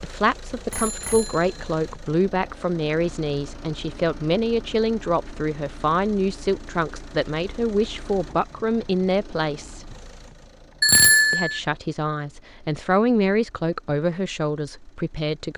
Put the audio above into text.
The flaps of the comfortable great cloak blew back from Mary's knees, and she felt many a chilling drop through her fine new silk trunks that made her wish for buckram in their place. He had shut his eyes, and throwing Mary's cloak over her shoulders, prepared to